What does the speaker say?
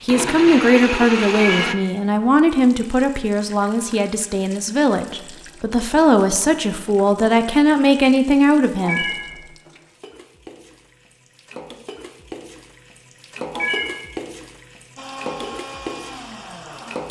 He has come the greater part of the way with me, and I wanted him to put up here as long as he had to stay in this village. But the fellow is such a fool that I cannot make anything out of him.